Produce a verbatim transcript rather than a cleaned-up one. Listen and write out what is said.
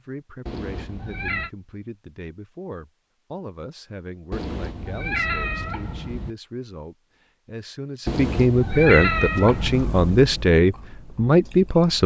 every preparation had been completed the day before, all of us having worked like galley slaves to achieve this result as soon as it became apparent that launching on this day might be possible.